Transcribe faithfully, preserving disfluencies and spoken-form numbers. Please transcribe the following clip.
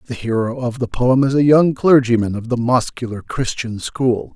The hero of the poem is a young clergyman of the muscular Christian school.